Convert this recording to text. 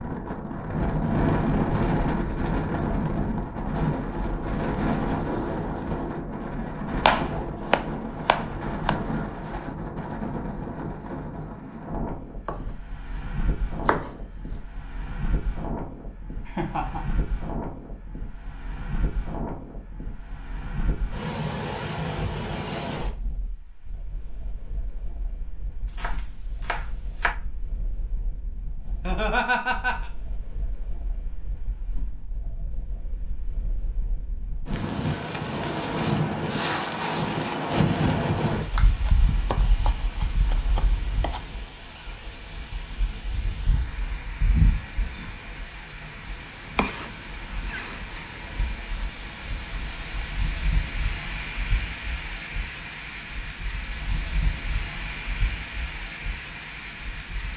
(no speech)